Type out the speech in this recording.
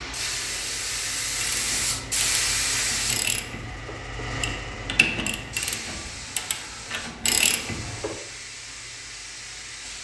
(no speech)